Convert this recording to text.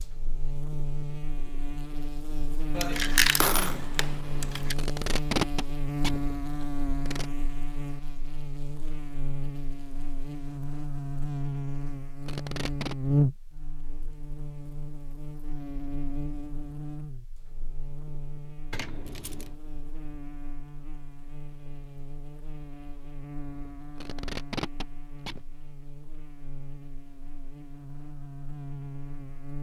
(no speech)